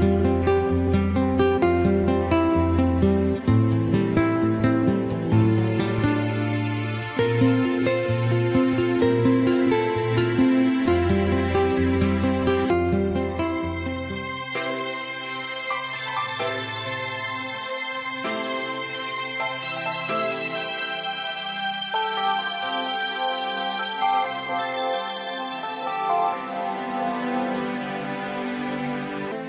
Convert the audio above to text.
(no speech)